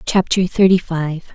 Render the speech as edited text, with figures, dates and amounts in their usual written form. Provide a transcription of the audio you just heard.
Chapter 35.